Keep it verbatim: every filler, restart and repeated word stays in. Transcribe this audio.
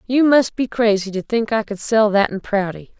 You must be crazy to think I could sell that in Prouty.